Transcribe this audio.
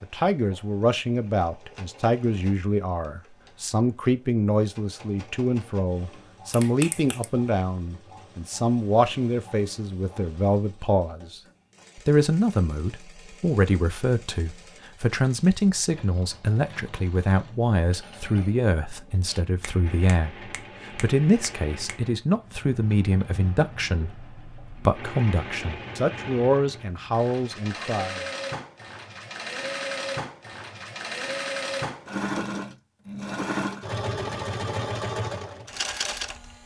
The tigers were rushing about, as tigers usually are, some creeping noiselessly to and fro, some leaping up and down, and some washing their faces with their velvet paws. There is another mode, already referred to, for transmitting signals electrically without wires through the earth instead of through the air. But in this case, it is not through the medium of induction, but conduction. Such roars and howls and cries.